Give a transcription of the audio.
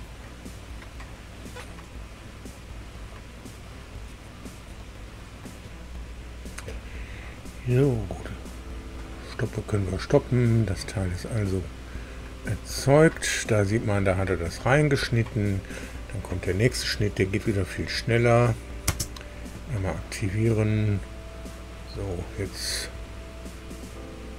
So, gut. Stoppe können wir stoppen. Das Teil ist also erzeugt. Da sieht man, da hat er das reingeschnitten. Dann kommt der nächste Schnitt, der geht wieder viel schneller. Einmal aktivieren. So, jetzt